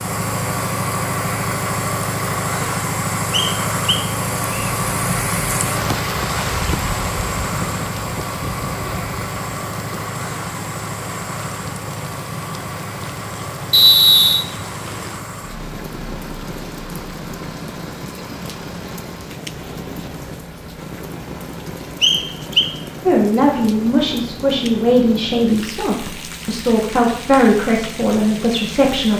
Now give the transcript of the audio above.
Lovely, mushy, squishy, wavy, shady swamp. The stalk felt very crestfallen at this reception of